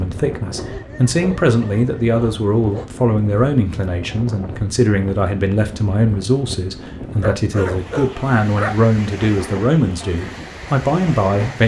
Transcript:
and thickness, and seeing presently that the others were all following their own inclinations, and considering that I had been left to my own resources, and that it is a good plan when at Rome to do as the Romans do, I by and by